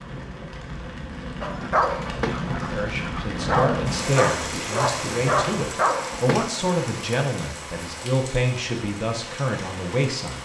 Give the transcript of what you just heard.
It's dark and stare. He must be made to it. Or what sort of a gentleman that his ill fame should be thus current on the wayside?